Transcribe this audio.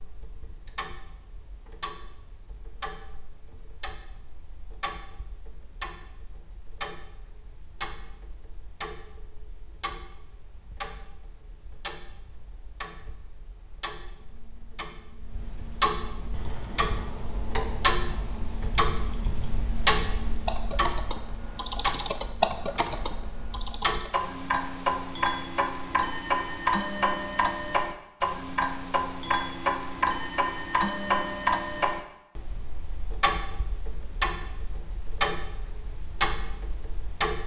(no speech)